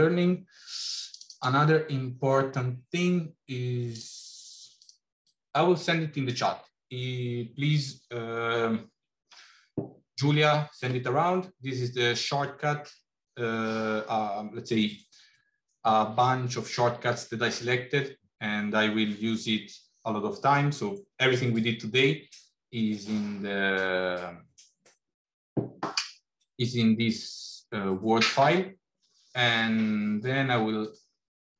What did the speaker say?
learning. Another important thing is, I will send it in the chat. Please, Julia, send it around. This is the shortcut, let's say a bunch of shortcuts that I selected, and I will use it a lot of times. So everything we did today is in this Word file. And then I will